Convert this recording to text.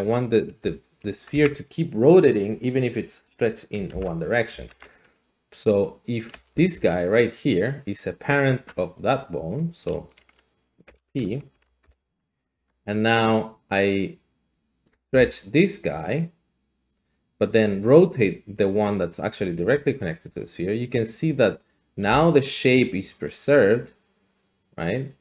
I want the sphere to keep rotating even if it's stretched in one direction. So if this guy right here is a parent of that bone, so P, and now I stretch this guy, but then rotate the one that's actually directly connected to the sphere, you can see that now the shape is preserved, right?